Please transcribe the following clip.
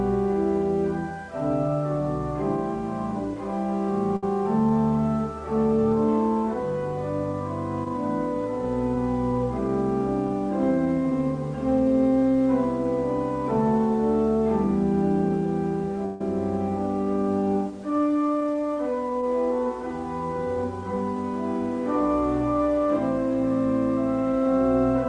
(no speech)